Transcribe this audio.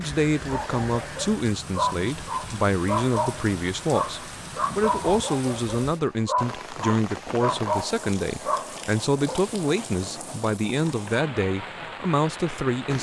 Each day it would come up 2 instants late by reason of the previous loss, but it also loses another instant during the course of the second day, and so the total lateness by the end of that day amounts to 3 instants.